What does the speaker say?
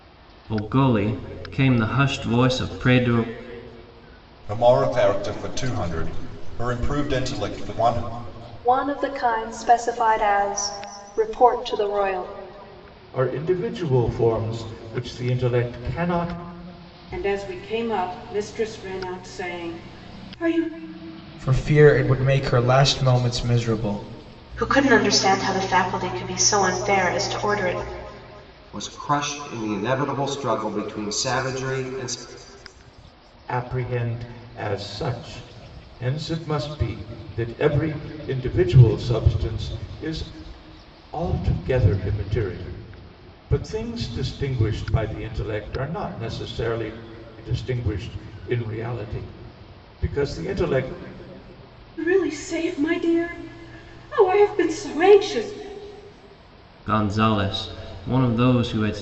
Oh golly, came the hushed voice of Prédor. Amara character for 200. Her improved intellect for 100. One of the kind specified as report to the royal. Are individual forms which the intellect cannot. And as we came up, Mistress ran out saying, "Are you?" For fear it would make her last moments miserable. Who couldn't understand how the faculty could be so unfair as to order it. Was crushed in the inevitable struggle between savagery and apprehend as such. Hence it must be that every individual substance is altogether immaterial. But things distinguished by the intellect are not necessarily distinguished in reality, because the intellect... Really safe, my dear? Oh, I have been so anxious. Gonzalez, one of those who had